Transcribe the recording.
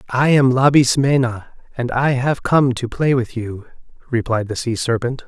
"I am Labismena, and I have come to play with you," replied the sea serpent.